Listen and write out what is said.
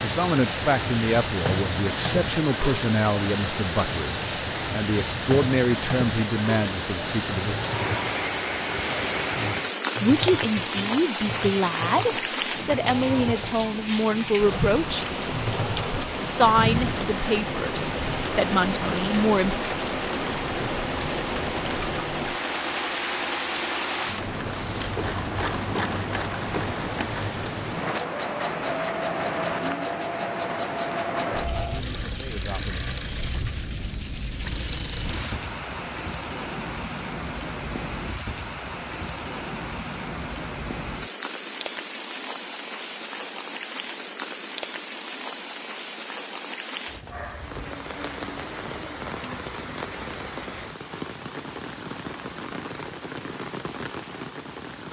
The dominant fact in the uproar was the exceptional personality of Mr. Butteridge, and the extraordinary terms he demanded for the secret of it. "Would you indeed be glad?" said Emily in a tone of mournful reproach. "Sign the papers," said Montoni, more impatiently.